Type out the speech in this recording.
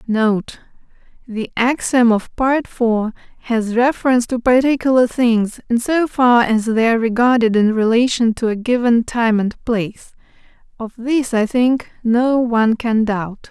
Note: the axiom of Part 4 has reference to particular things insofar as they are regarded in relation to a given time and place. Of this, I think, no one can doubt.